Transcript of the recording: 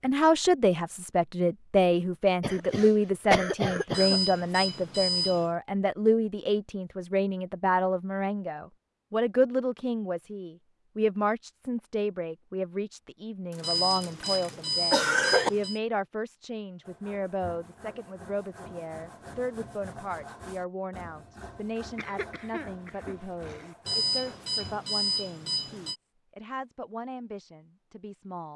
And how should they have suspected it, they who fancied that Louis XVII reigned on the 9th of Thermidor, and that Louis XVIII was reigning at the Battle of Marengo? What a good little king was he! We have marched since daybreak, we have reached the evening of a long and toilsome day. We have made our first change with Mirabeau, the second with Robespierre, the third with Bonaparte. We are worn out. The nation asks nothing but repose. It thirsts for but one thing, peace. It has but one ambition, to be small.